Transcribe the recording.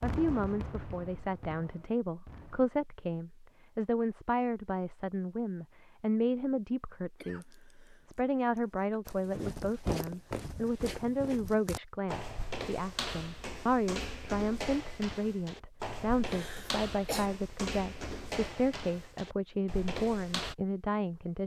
A few moments before they sat down to table, Cosette came, as though inspired by a sudden whim, and made him a deep curtsy, spreading out her bridal toilet with both hands, and with a tenderly roguish glance, she asked him. Marius, triumphant and radiant, mounted side by side with Cosette the staircase up which he had been borne in a dying condition.